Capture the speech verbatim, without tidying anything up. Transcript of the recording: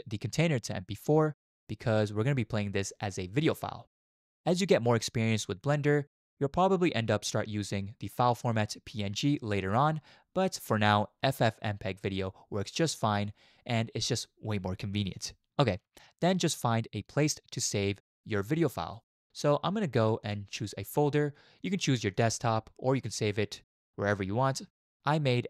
the container to M P four because we're going to be playing this as a video file. As you get more experience with Blender, you'll probably end up start using the file format P N G later on, but for now, F F M P E G video works just fine and it's just way more convenient. Okay, then just find a place to save your video file. So I'm going to go and choose a folder. You can choose your desktop or you can save it wherever you want. I made